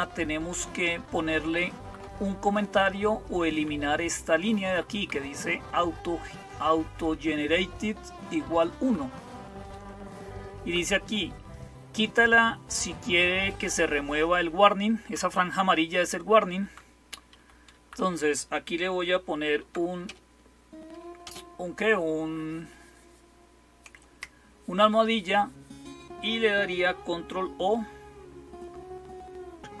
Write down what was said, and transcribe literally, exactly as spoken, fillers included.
tenemos que ponerle un comentario o eliminar esta línea de aquí que dice auto, auto generated igual uno. Y dice aquí, quítala si quiere que se remueva el warning. Esa franja amarilla es el warning. Entonces aquí le voy a poner un un que un una almohadilla y le daría control O,